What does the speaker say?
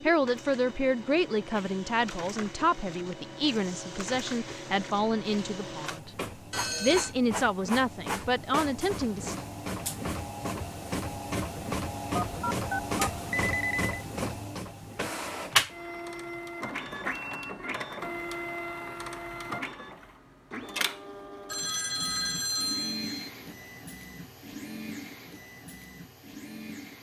Harold had further appeared greatly coveting tadpoles, and Top-Heavy, with the eagerness of possession, had fallen into the pond. This in itself was nothing, but on attempting to